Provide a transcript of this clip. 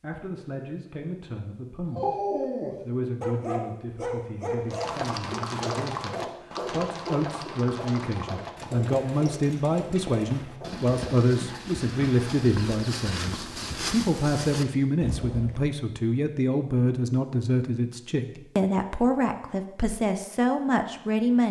After the sledges came the turn of the ponies. There was a good deal of difficulty in getting Fanny into the horse, but Oates rose to the occasion and got most in by persuasion, whilst others were simply lifted in by the sailors. People pass every few minutes within a pace or two, yet the old bird has not deserted its chick. That poor Ratcliffe possessed so much ready money